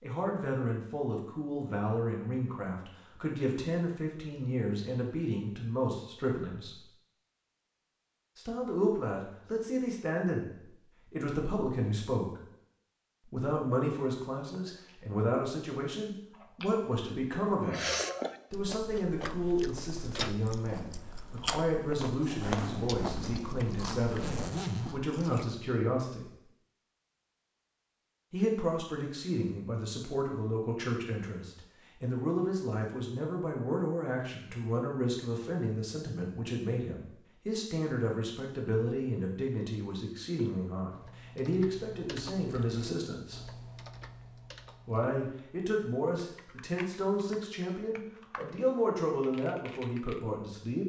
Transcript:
A hard veteran full of cool valor in ringcraft could give 10 or 15 years and a beating to most striplings. "Stand oop, lad. Let's see thee standin'." It was the publican who spoke. Without money for his classes, and without a situation, what was to become of him? There was something in the cool insistence of the young man, a quiet resolution in his voice as he claimed his Saturday, which aroused his curiosity. He had prospered exceedingly by the support of the local church interest, and the rule of his life was never by word or action to run a risk of offending the sentiment which had made him. His standard of respectability and of dignity was exceedingly high, and he expected the same from his assistants. Why, it took Morris, the 10 stone 6 champion, a deal more trouble than that before he put Martin to sleep,